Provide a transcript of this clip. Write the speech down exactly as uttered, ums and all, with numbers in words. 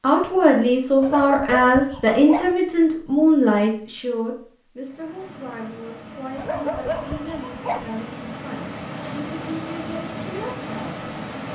Outwardly, so far as the intermittent moonlight showed, Mister Hoopdriver was quietly but eagerly preparing to fight. He was looking for a killer cat.